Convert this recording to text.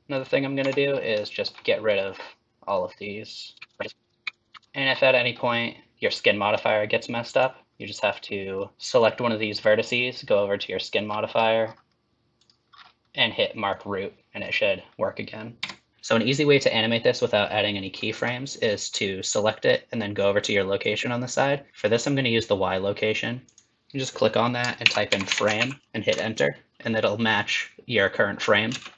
Another thing I'm going to do is just get rid of all of these. And if at any point your skin modifier gets messed up, you just have to select one of these vertices, go over to your skin modifier, and hit mark root, and it should work again. So an easy way to animate this without adding any keyframes is to select it and then go over to your location on the side. For this, I'm going to use the Y location. You just click on that and type in frame and hit enter, and it'll match your current frame.